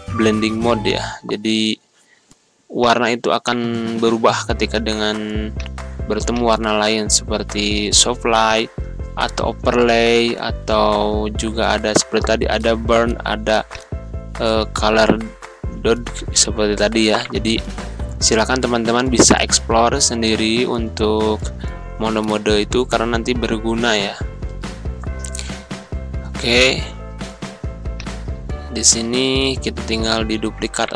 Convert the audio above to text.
blending mode ya. Jadi warna itu akan berubah ketika dengan bertemu warna lain seperti soft light atau overlay, atau juga ada seperti tadi ada burn, ada color dot seperti tadi ya. Jadi silakan teman-teman bisa explore sendiri untuk mode-mode itu karena nanti berguna ya. Oke, di sini kita tinggal di duplikat